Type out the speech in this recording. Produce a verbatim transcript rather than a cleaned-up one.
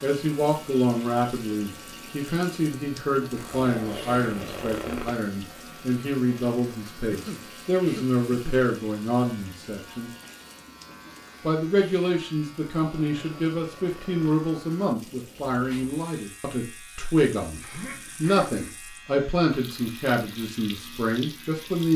As he walked along rapidly, he fancied he heard the clang of iron striking iron, and he redoubled his pace. There was no repair going on in this section. By the regulations, the company should give us fifteen rubles a month with firing and lighting. Not a twig on it. Nothing. I planted some cabbages in the spring, just when the